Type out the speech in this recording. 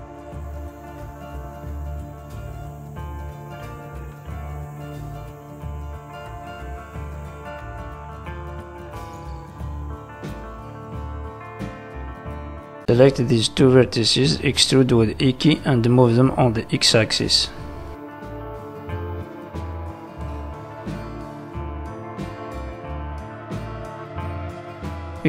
Select these two vertices, extrude with E key and move them on the X-axis.